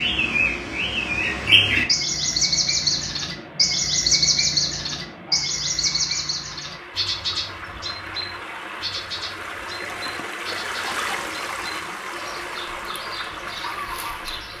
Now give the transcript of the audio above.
(no speech)